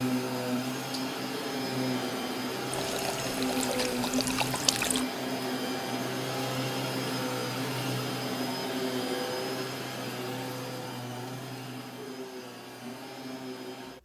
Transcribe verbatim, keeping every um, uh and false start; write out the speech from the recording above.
(no speech)